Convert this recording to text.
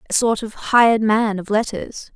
a sort of hired man of letters.